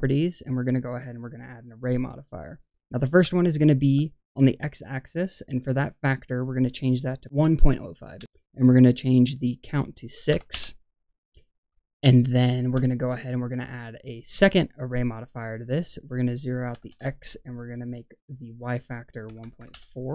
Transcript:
properties, and we're going to go ahead and we're going to add an array modifier. Now the first one is going to be on the x-axis, and for that factor, we're going to change that to 1.05, and we're going to change the count to 6. And then we're going to go ahead and we're going to add a second array modifier to this. We're going to zero out the x, and we're going to make the y factor 1.4.